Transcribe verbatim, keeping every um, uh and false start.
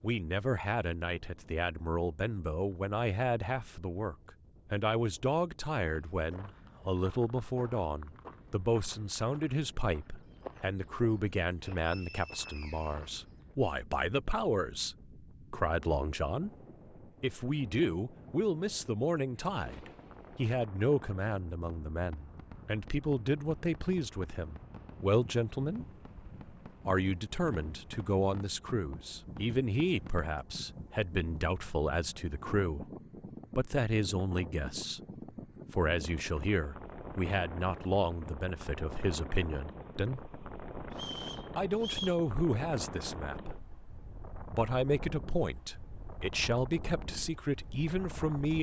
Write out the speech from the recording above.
We never had a night at the Admiral Benbow when I had half the work, and I was dog-tired when, a little before dawn, the boatswain sounded his pipe, and the crew began to man the capstan bars. "Why, by the powers!" cried Long John, "if we do, we'll miss the morning tide." He had no command among the men, and people did what they pleased with him. "Well, gentlemen, are you determined to go on this cruise?" Even he, perhaps, had been doubtful as to the crew, but that is only guess, for as you shall hear, we had not long the benefit of his opinion. Then, I don't know who has this map, but I make it a point it shall be kept secret even from me